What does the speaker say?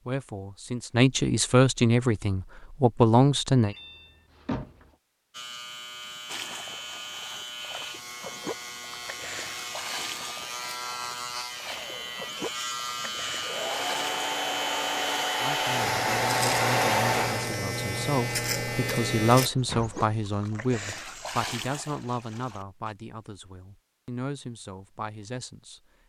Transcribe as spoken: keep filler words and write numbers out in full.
Wherefore, since nature is first in everything, what belongs to nature. Because he loves himself by his own will, but he does not love another by the other's will. He knows himself by his essence,